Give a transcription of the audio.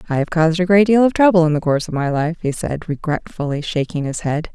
"I have caused a great deal of trouble in the course of my life," he said, regretfully shaking his head.